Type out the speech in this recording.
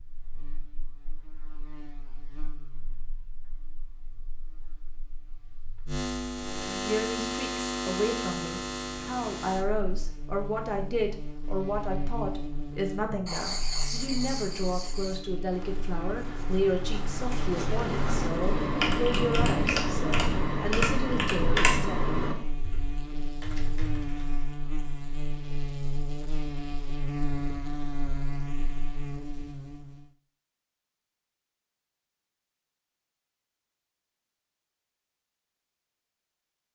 Really streaks away from me. How I arose, or what I did, or what I thought, is nothing now. Did you never draw up close to a delicate flower, lay your cheek softly upon it, so, close your eyes, so, and listen to the tale instead?